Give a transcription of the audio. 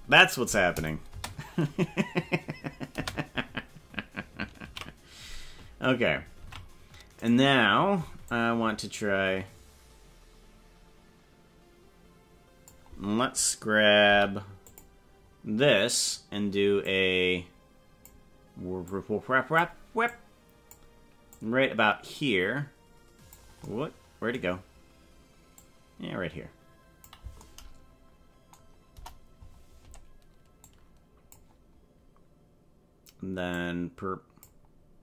That's what's happening. Okay. And now, I want to try... Let's grab this and do a... Whip. Right about here. What? Where'd it go? Yeah, right here. And then